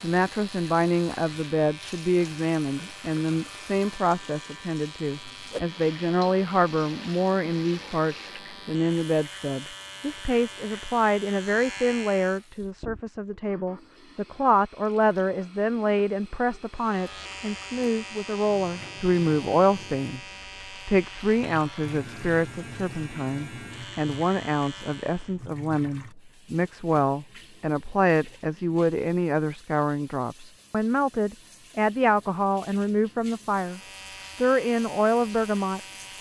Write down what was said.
The mattress and binding of the bed should be examined and the same process attended to, as they generally harbor more in these parts than in the bedstead. This paste is applied in a very thin layer to the surface of the table. The cloth or leather is then laid and pressed upon it and smoothed with a roller. To remove oil stains, take 3 ounces of spirits of turpentine and 1 ounce of essence of lemon. Mix well and apply it as you would any other scouring drops. When melted, add the alcohol and remove from the fire. Stir in oil of bergamot,